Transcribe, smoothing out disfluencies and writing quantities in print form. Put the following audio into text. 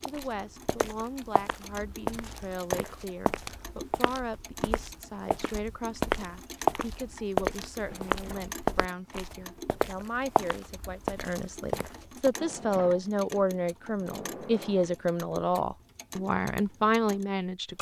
To the west, the long, black, hard-beaten trail lay clear, but far up the east side, straight across the path, he could see what was certainly a limp, brown figure. "Now my theory," said Whiteside earnestly, "is that this fellow is no ordinary criminal, if he is a criminal at all." Dwyer, and finally managed to